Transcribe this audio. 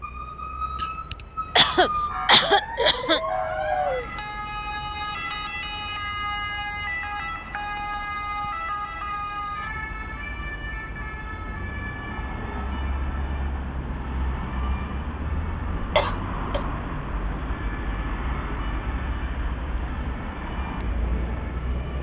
(no speech)